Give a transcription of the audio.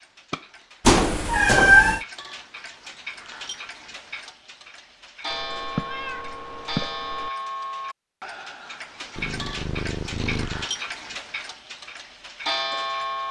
(no speech)